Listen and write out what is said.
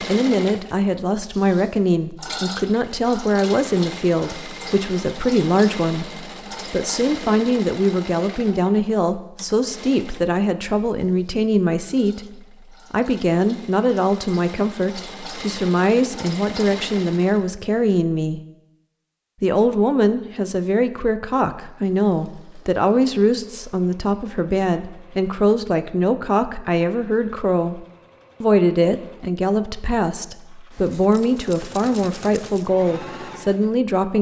In a minute I had lost my reckoning, and could not tell where I was in the field, which was a pretty large one. But soon finding that we were galloping down a hill so steep that I had trouble in retaining my seat, I began, not at all to my comfort, to surmise in what direction the mare was carrying me. The old woman has a very queer cock, I know, that always roosts on the top of her bed, and crows like no cock I ever heard crow. I avoided it and galloped past, but bore me to a far more frightful goal, suddenly dropping